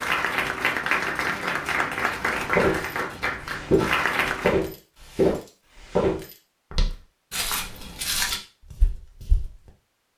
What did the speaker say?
(no speech)